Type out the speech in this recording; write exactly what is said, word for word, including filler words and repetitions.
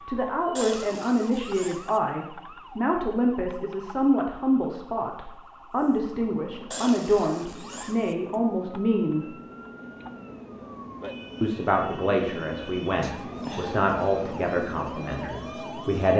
To the outward and uninitiated eye, Mount Olympus is a somewhat humble spot, undistinguished, unadorned, nay, almost mean. About the glacier as we went was not altogether complimentary. We had